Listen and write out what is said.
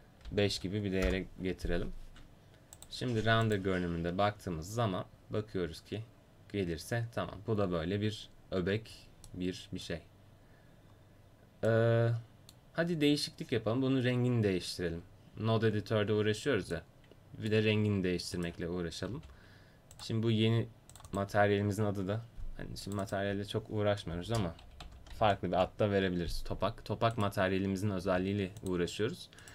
5 gibi bir değere getirelim. Şimdi render görünümünde baktığımız zaman bakıyoruz ki gelirse tamam. Bu da böyle bir öbek bir şey. Hadi değişiklik yapalım. Bunun rengini değiştirelim. Node editörde uğraşıyoruz ya. Bir de rengini değiştirmekle uğraşalım. Şimdi bu yeni materyalimizin adı da, hani şimdi materyalle çok uğraşmıyoruz ama farklı bir ad da verebiliriz. Topak. Topak materyalimizin özelliğiyle uğraşıyoruz.